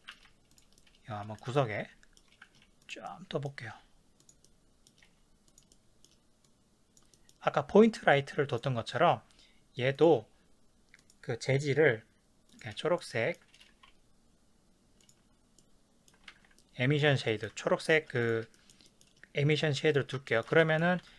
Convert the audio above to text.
이거 한번 구석에 좀 떠볼게요. 아까 포인트 라이트를 뒀던 것처럼 얘도 그 재질을 초록색 에미션 쉐이드, 초록색 그 에미션 쉐이드를 둘게요. 그러면은